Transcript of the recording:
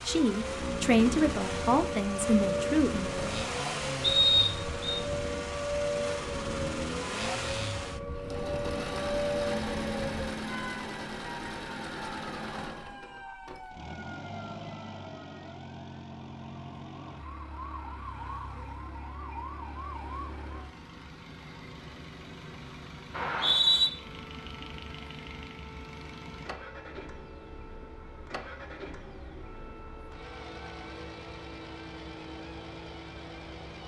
She, trained to regard all things in their true English.